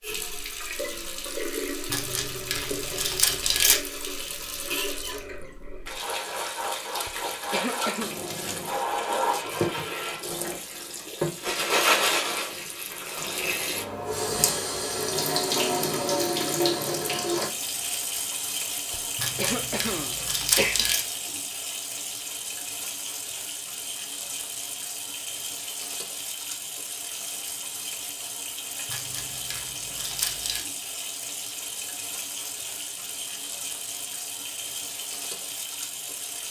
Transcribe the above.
(no speech)